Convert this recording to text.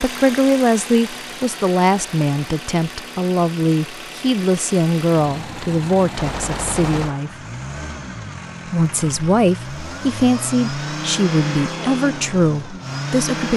But Gregory Leslie was the last man to tempt a lovely, heedless young girl to the vortex of city life. Once his wife, he fancied she would be ever true. This